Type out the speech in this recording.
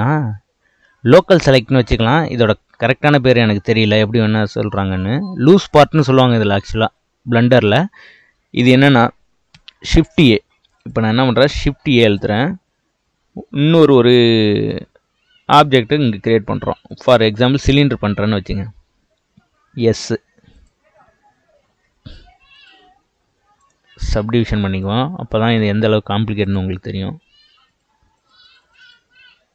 Local செலக்ட்னு வச்சுக்கலாம். இதோட கரெக்டான பேர் எனக்கு தெரியல, எப்படி வேணா சொல்கிறாங்கன்னு. லூஸ் பார்ட்னு சொல்லுவாங்க இதில் ஆக்சுவலாக பிளெண்டரில். இது என்னென்னா ஷிஃப்ட் ஏ. இப்போ நான் என்ன பண்ணுறேன், ஷிஃப்ட் ஏ எழுத்துறேன். ஒரு ஆப்ஜெக்ட்டு இங்கே க்ரியேட் பண்ணுறோம். ஃபார் எக்ஸாம்பிள் சிலிண்டர் பண்ணுறேன்னு வச்சுங்க. எஸ் சப்டிவிஷன் பண்ணிக்குவோம். அப்போ தான் இது எந்த அளவுக்கு காம்ப்ளிகேட்னு உங்களுக்கு தெரியும்.